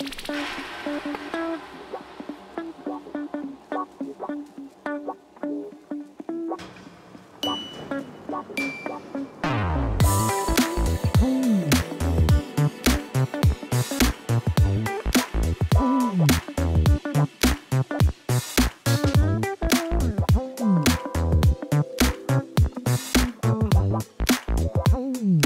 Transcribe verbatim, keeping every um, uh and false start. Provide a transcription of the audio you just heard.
(no speech)